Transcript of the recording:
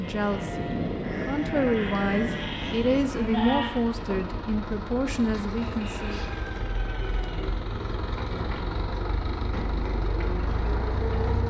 jealousy. Contrariwise, it is the more fostered in proportion as we conceive